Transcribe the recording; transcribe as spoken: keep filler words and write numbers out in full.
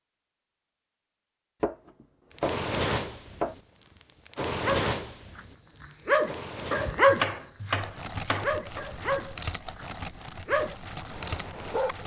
(no speech)